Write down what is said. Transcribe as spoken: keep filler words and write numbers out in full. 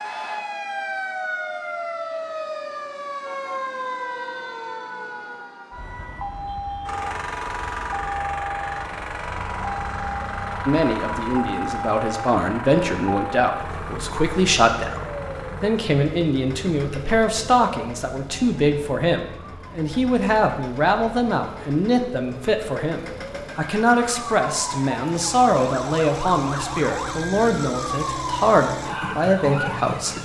Many of the Indians about his barn ventured and went out, but was quickly shot down. Then came an Indian to me with a pair of stockings that were too big for him, and he would have me ravel them out and knit them fit for him. I cannot express to man the sorrow that lay upon my spirit. The Lord knows it, hard by a vacant house.